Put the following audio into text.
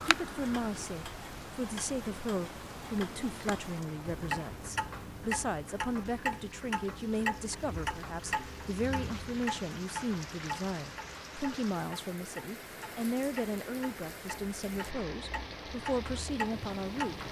Keep it for my sake, for the sake of her whom it too flutteringly represents. Besides, upon the back of the trinket you may have discovered, perhaps, the very information you seem to desire. 20 miles from the city, and there get an early breakfast and some repose, before proceeding upon our route